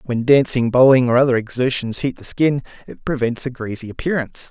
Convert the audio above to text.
When dancing, bowling or other exertions heat the skin, it prevents a greasy appearance.